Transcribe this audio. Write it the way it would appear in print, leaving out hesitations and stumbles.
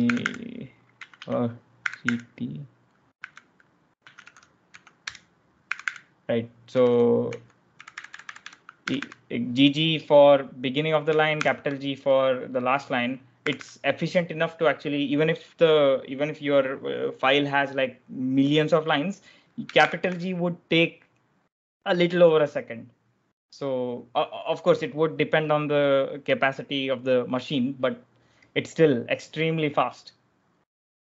or CT. Right, so GG for beginning of the line, capital G for the last line. It's efficient enough to actually, even if your file has like millions of lines, capital G would take a little over a second. So of course it would depend on the capacity of the machine, but it's still extremely fast.